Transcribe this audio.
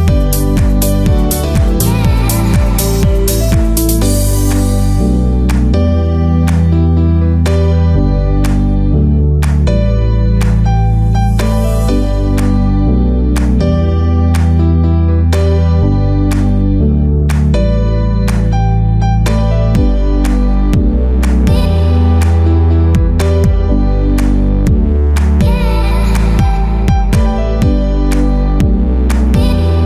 (no speech)